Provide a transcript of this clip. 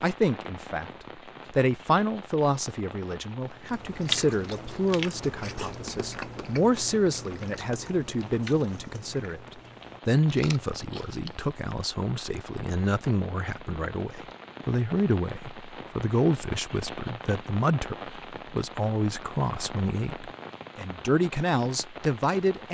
I think, in fact, that a final philosophy of religion will have to consider the pluralistic hypothesis more seriously than it has hitherto been willing to consider it. Then Jane Fuzzy Wuzzy took Alice home safely, and nothing more happened right away. So they hurried away, for the goldfish whispered that the mud turtle was always cross when he ate. And dirty canals divided